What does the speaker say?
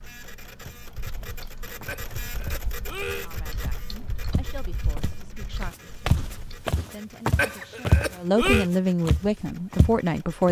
I shall be forced to speak sharply. Then to any subject Loki and living with Wickham a fortnight before